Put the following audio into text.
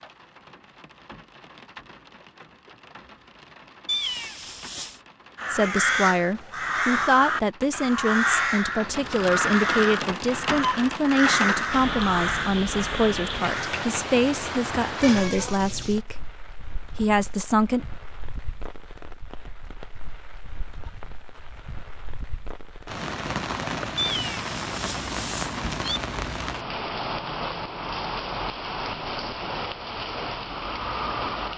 said the squire, who thought that this entrance into particulars indicated a distant inclination to compromise on Mrs. Poyser's part. His face has got thinner this last week. He has the sunken...